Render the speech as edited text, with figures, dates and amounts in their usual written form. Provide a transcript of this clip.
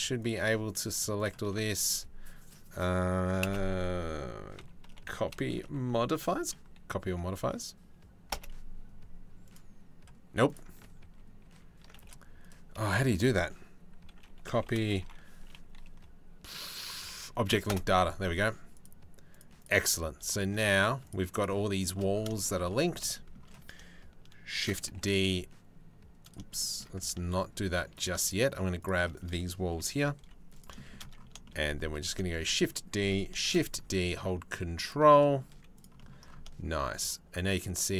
should be able to select all this. Copy modifiers. Copy all modifiers. Nope. Oh, how do you do that? Copy object link data. There we go. Excellent. So now we've got all these walls that are linked. Shift D. Oops. Let's not do that just yet. I'm going to grab these walls here. And then we're just going to go Shift D, hold Control. Nice. And now you can see